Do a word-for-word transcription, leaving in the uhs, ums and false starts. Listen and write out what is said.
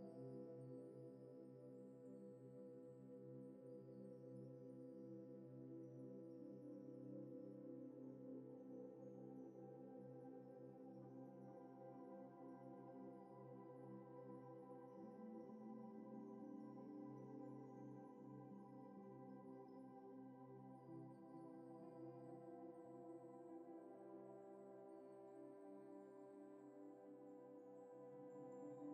(no speech)